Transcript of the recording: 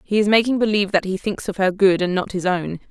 He is making believe that he thinks of her good and not his own.